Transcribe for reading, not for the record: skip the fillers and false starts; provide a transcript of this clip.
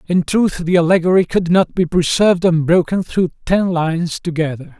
In truth, the allegory could not be preserved and broken through 10 lines together.